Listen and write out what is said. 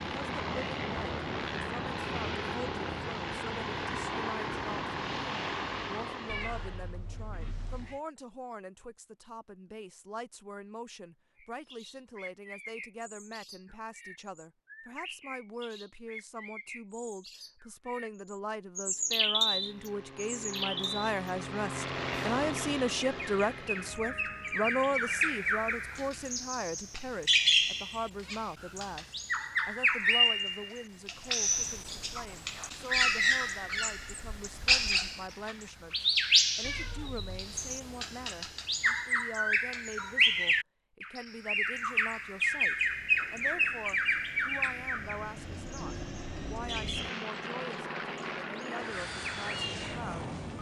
From horn to horn and twixt the top and base, lights were in motion, brightly scintillating as they together met and passed each other. Perhaps my word appears somewhat too bold, postponing the delight of those fair eyes into which gazing my desire has rest. And I have seen a ship direct and swift run o'er the sea throughout its course entire to perish at the harbor's mouth at last. As at the blowing of the winds a coal thickens to flame, so I beheld that light become resplendent of my blandishment. And if it do remain, say in what manner, after ye are again made visible, it can be that it injure not your sight. And therefore, who I am thou askest not, and why I seem more joyous than any other of this rising crowd.